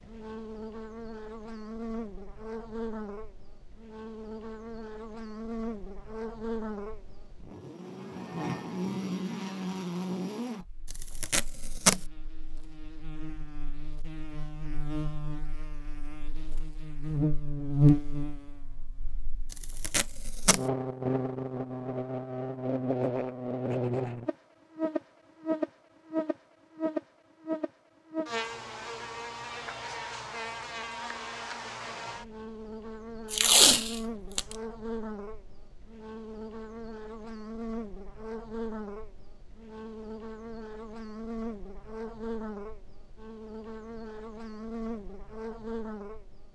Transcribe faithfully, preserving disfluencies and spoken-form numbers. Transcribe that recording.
(no speech)